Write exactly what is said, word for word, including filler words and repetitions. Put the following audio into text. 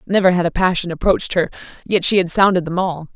Never had a passion approached her, yet she had sounded them all.